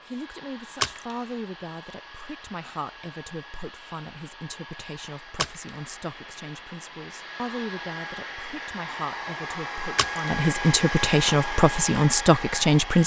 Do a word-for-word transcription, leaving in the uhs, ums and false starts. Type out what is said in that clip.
He looked at me with such fatherly regard that it pricked my heart ever to have poked fun at his interpretation of prophecy on stock exchange principles. Fatherly regard that it pricked my heart ever to have poked fun at his interpretation of prophecy on stock exchange principles.